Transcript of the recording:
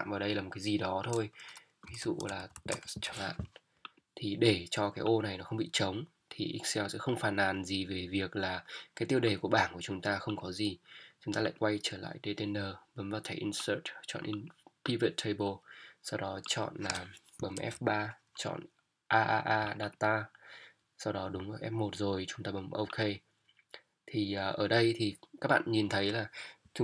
vào đây là một cái gì đó thôi, ví dụ là text chẳng hạn, thì để cho cái ô này nó không bị trống thì Excel sẽ không phàn nàn gì về việc là cái tiêu đề của bảng của chúng ta không có gì. Chúng ta lại quay trở lại Datainer, bấm vào thẻ Insert, chọn Pivot Table, sau đó chọn là bấm F3, chọn AAA Data, sau đó đúng F1 rồi chúng ta bấm OK. Thì ở đây thì các bạn nhìn thấy là